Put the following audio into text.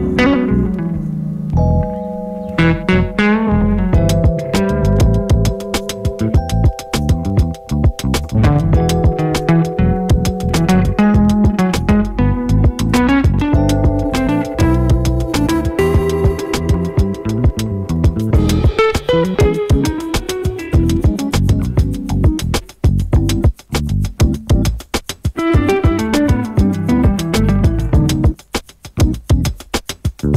(no speech)